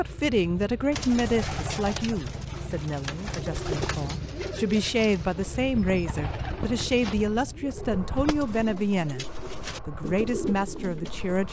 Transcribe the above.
Not fitting that a great Metis like you," said Nello, adjusting the cloth, "should be shaved by the same razor that has shaved the illustrious Antonio Benevieni, the greatest master of the chirurgery